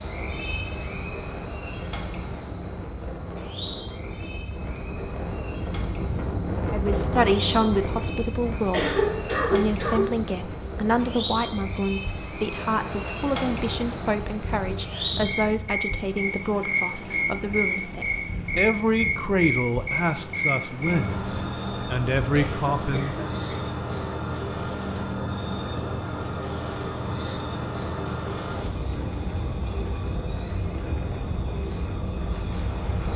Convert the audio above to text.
With study shone with hospitable warmth when the assembling guests, and under the white muslins beat hearts as full of ambition, hope and courage as those agitating the broadcloth of the ruling sect. Every cradle asks us whence, and every coffin